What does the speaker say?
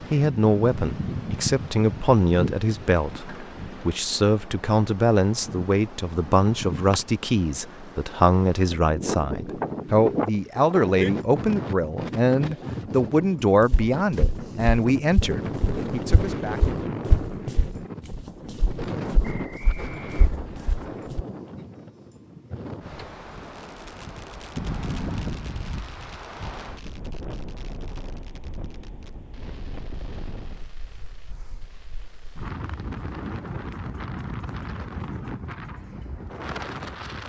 He had no weapon, excepting a poniard at his belt, which served to counterbalance the weight of the bunch of rusty keys that hung at his right side. So the elder lady opened the grill and the wooden door beyond it, and we entered. He took us back.